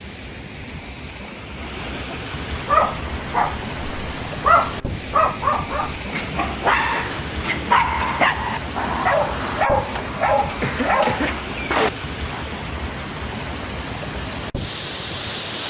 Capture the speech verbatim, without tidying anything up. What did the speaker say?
(no speech)